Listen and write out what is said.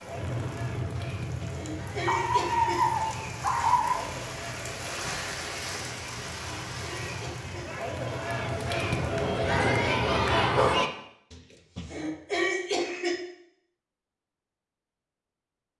(no speech)